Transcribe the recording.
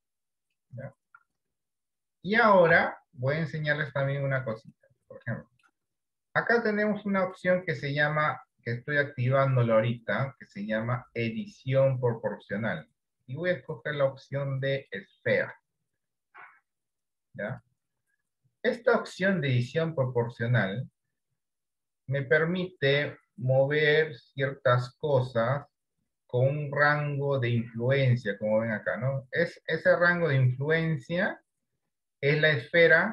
¿Ya? Y ahora voy a enseñarles también una cosita. Por ejemplo, acá tenemos una opción que se llama, que estoy activándolo ahorita, que se llama edición proporcional. Y voy a escoger la opción de esfera. ¿Ya? Esta opción de edición proporcional me permite mover ciertas cosas con un rango de influencia, como ven acá, ¿no? Ese rango de influencia es la esfera